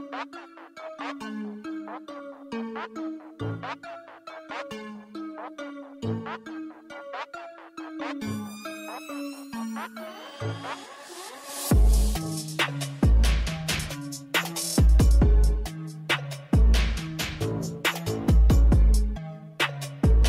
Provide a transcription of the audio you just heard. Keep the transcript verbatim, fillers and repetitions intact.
(no speech)